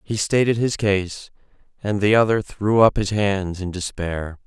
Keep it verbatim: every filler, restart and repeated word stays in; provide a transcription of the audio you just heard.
He stated his case, and the other threw up his hands in despair.